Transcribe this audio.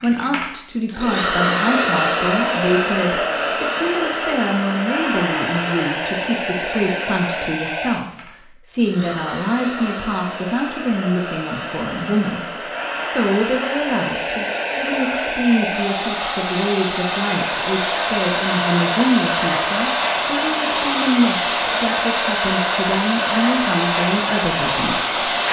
When asked to depart by the housemaster, they said, "It's neither fair nor neighbourly in you to keep this great sight to yourself, seeing that our lives may pass without again looking on foreign women." So they were allowed to, having explained the effects of waves of light which spread in a homogeneous matter. They will examine next that which happens to them on encountering other bodies.